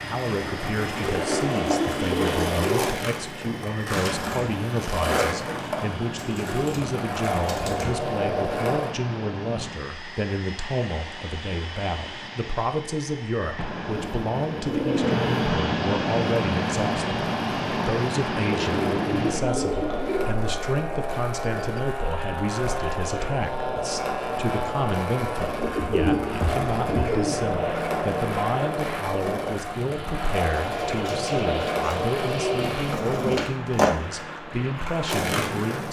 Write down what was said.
Alaric appears to have seized the favorable moment to execute one of those party enterprises in which the abilities of a general are displayed with more genuine luster than in the tumult of a day of battle. The provinces of Europe, which belonged to the Eastern Empire, were already exhausted. Those of Asia were inaccessible, and the strength of Constantinople had resisted his attacks to the common benefit. Yet it cannot be dissembled that the mind of Alaric was ill prepared to receive, either in sleeping or waking visions, the impression of Greek